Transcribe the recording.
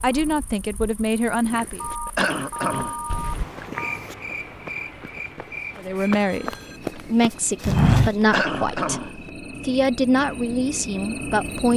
I do not think it would have made her unhappy. They were married. Mexican, but not quite. Thea did not release him, but pointed